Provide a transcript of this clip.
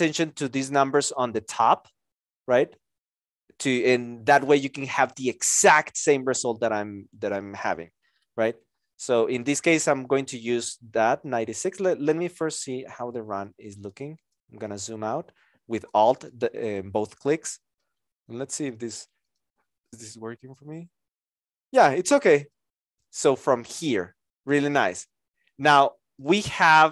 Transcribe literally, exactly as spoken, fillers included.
attention to these numbers on the top, right? To in that way you can have the exact same result that I'm that I'm having, right? So in this case, I'm going to use that ninety-six. Let, let me first see how the run is looking. I'm gonna zoom out with Alt, the, uh, both clicks. And let's see if this, this is working for me. Yeah, it's okay. So from here, really nice. Now we have